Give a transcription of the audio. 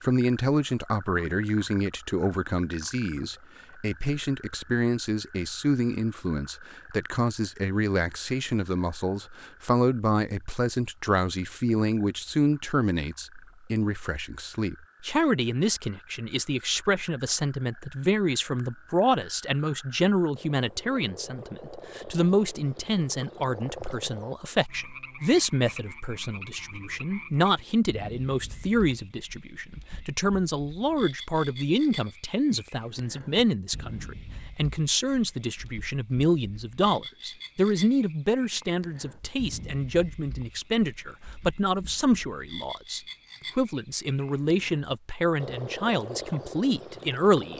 From the intelligent operator using it to overcome disease, a patient experiences a soothing influence that causes a relaxation of the muscles, followed by a pleasant drowsy feeling which soon terminates in refreshing sleep. Charity in this connection is the expression of a sentiment that varies from the broadest and most general humanitarian sentiment to the most intense and ardent personal affection. This method of personal distribution, not hinted at in most theories of distribution, determines a large part of the income of tens of thousands of men in this country, and concerns the distribution of millions of dollars. There is need of better standards of taste and judgment in expenditure, but not of sumptuary laws. Equivalence in the relation of parent and child is complete in early